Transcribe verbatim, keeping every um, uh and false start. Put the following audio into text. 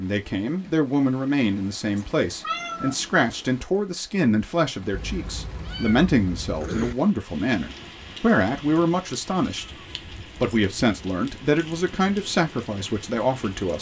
When they came, their woman remained in the same place, and scratched and tore the skin and flesh of their cheeks, lamenting themselves in a wonderful manner, whereat we were much astonished. But we have since learnt that it was a kind of sacrifice which they offered to us.